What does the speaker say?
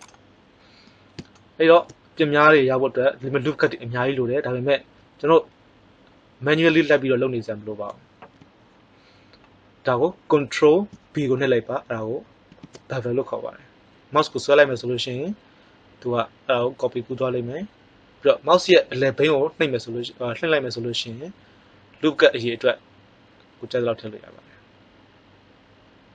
အဲ့တော့ပြင်များတွေရဖို့အတွက် limit loop ကတ်တွေအများကြီးလိုတယ်ဒါပေမဲ့ကျွန်တော် manually လိုက်ပြီးတော့လုပ်နေစမ်းမလို့ပါဒါကို control B ကိုနှိပ်လိုက်ပါအဲ့ဒါကို bevel လို့ခေါ်ပါတယ် mouse ကိုဆွဲလိုက်မယ်ဆိုလို့ရှိရင်သူကအဲ့ဒါကို copy ကူးသွားလိမ့်မယ်ပြီးတော့ mouse ရဲ့အလယ်ဘိန်းကိုနှိပ်မယ်ဆိုလို့နှိပ်လိုက်မယ်ဆိုလို့ရှိရင် loop ကတ်အရေးအတွက်ကိုကြိုက်တော့ထည့်လို့ရပါတယ်